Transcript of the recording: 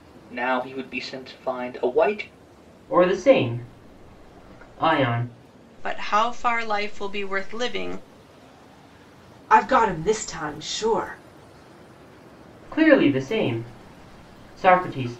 Now he would be sent to find a white or the same ion. But how far life will be worth living? I've got him this time, sure. Clearly the same. Socrates,